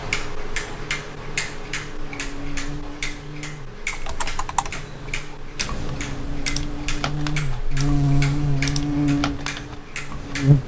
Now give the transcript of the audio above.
(no speech)